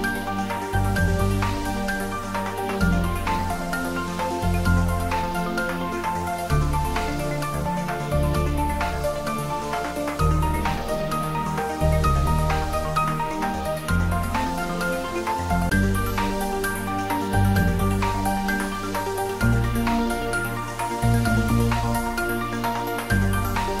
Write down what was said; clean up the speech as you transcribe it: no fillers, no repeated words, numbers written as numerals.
(no speech)